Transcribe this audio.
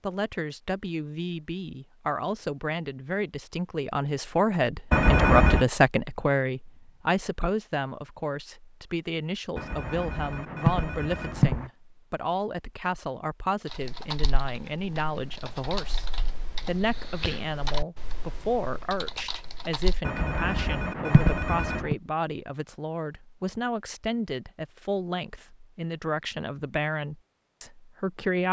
The letters WVB are also branded very distinctly on his forehead, interrupted a second equerry. I suppose them, of course, to be the initials of Wilhelm von Berlifitzing, but all at the castle are positive in denying any knowledge of the horse. The neck of the animal, before arched, as if in compassion over the prostrate body of its lord, was now extended at full length in the direction of the Baron. Her curiosity